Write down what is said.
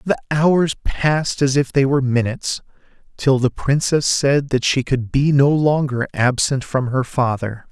The hours passed as if they were minutes, till the princess said that she could be no longer absent from her father.